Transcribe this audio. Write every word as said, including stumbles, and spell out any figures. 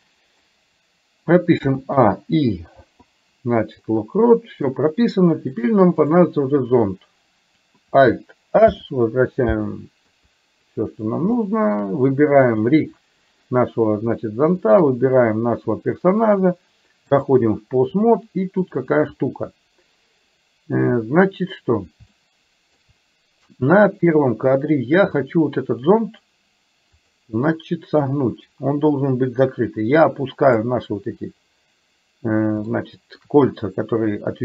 Пропишем А и, значит, локрут. Все прописано. Теперь нам понадобится уже зонд. Alt-H. Возвращаем все, что нам нужно. Выбираем риг нашего, значит, зонта. Выбираем нашего персонажа. Заходим в POS-мод. И тут какая штука. Значит, что? На первом кадре я хочу вот этот зонд, значит, согнуть. Он должен быть закрытый. Я опускаю наши вот эти, значит, кольца, которые отвечают.